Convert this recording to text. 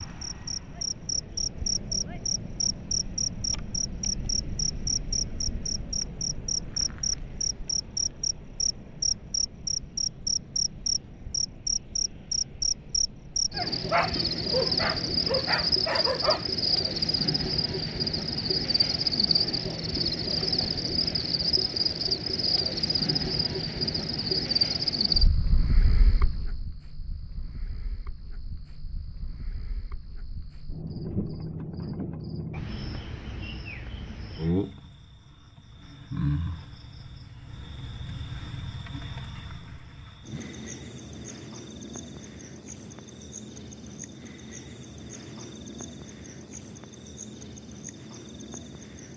(no speech)